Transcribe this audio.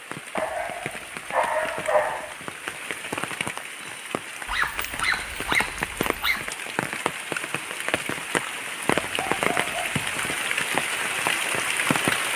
(no speech)